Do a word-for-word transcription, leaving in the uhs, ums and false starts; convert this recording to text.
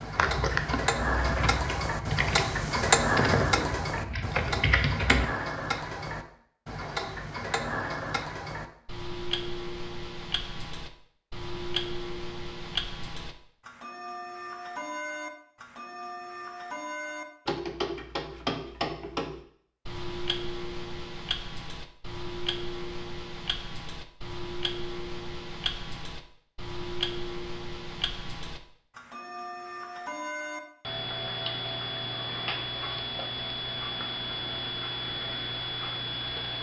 (no speech)